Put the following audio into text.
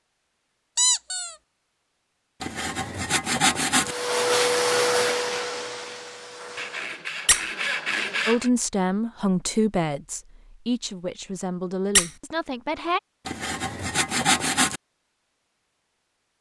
Olden stem hung 2 beds, each of which resembled a lily. There's nothing but hair.